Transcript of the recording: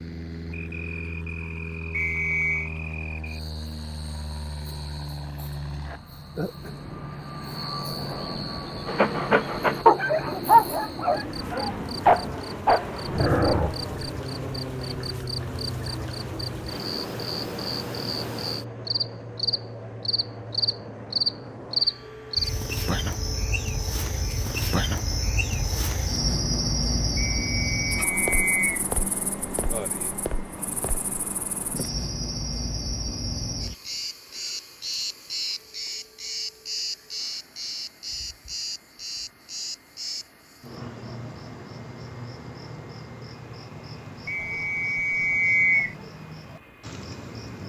(no speech)